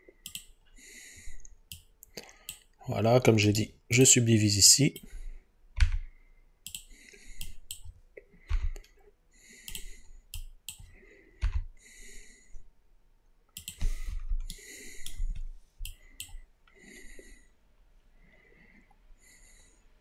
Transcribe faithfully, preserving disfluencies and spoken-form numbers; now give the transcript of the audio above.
Voilà, comme j'ai dit, je subdivise ici.